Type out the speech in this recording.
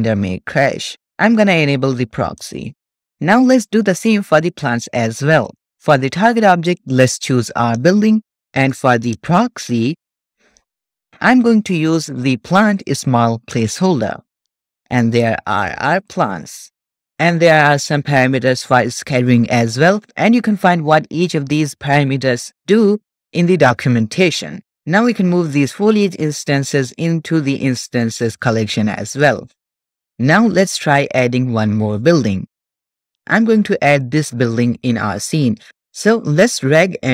there may crash. I'm gonna enable the proxy. Now let's do the same for the plants as well. For the target object, let's choose our building, and for the proxy, I'm going to use the plant small placeholder. And there are our plants. And there are some parameters for scattering as well, and you can find what each of these parameters do in the documentation. Now we can move these foliage instances into the instances collection as well. Now let's try adding one more building. I'm going to add this building in our scene. So let's drag and